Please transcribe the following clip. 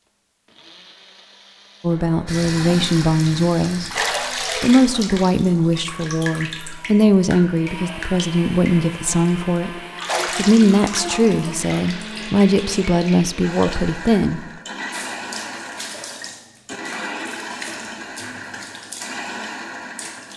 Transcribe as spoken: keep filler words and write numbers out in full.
Or about the reservation bombs oils. But most of the white men wished for war, and they was angry because the president wouldn't give the sign for it. Admitting that's true, he said, my gypsy blood must be wore pretty thin.